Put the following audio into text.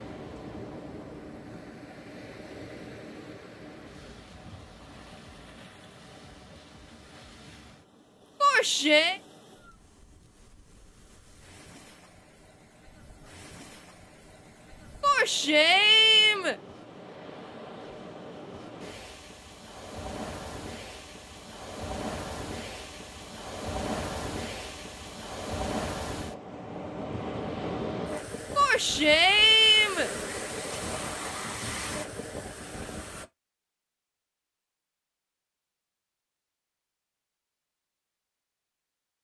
Shit. For shame. For shame.